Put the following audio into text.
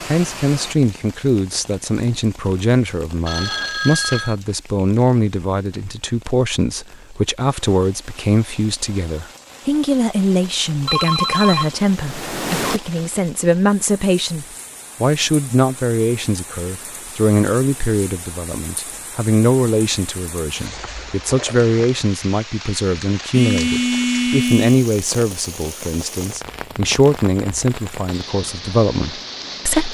Hence, Chemistrine concludes that some ancient progenitor of man must have had this bone normally divided into two portions, which afterwards became fused together. Singular elation began to colour her temper, a quickening sense of emancipation. Why should not variations occur during an early period of development, having no relation to reversion, yet such variations might be preserved and accumulated, if in any way serviceable, for instance, in shortening and simplifying the course of development?